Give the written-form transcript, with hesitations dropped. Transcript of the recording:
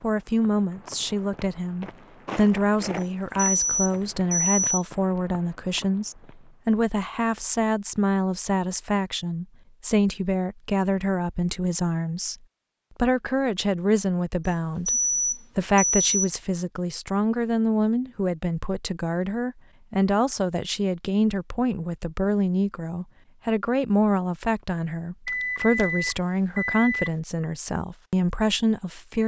For a few moments she looked at him, then drowsily her eyes closed and her head fell forward on the cushions, and with a half sad smile of satisfaction Saint Hubert gathered her up into his arms. But her courage had risen with a bound. The fact that she was physically stronger than the woman who had been put to guard her, and also that she had gained her point with the burly Negro, had a great moral effect on her, further restoring her confidence in herself. The impression of fierce